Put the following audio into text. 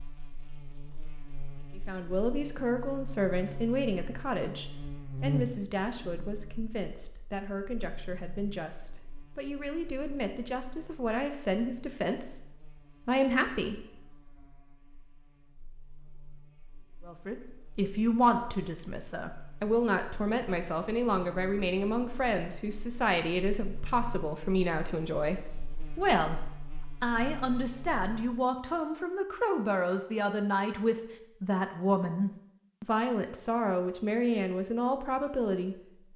He found Willoughby's curricle and servant in waiting at the cottage, and Mrs. Dashwood was convinced that her conjecture had been just. "But you really do admit the justice of what I have said in his defence? I am happy." "Wilfred, if you want to dismiss her—" "I will not torment myself any longer by remaining among friends whose society it is impossible for me now to enjoy." "Well, I understand you walked home from the Crowboroughs the other night with that woman." Violent sorrow which Marianne was in all probability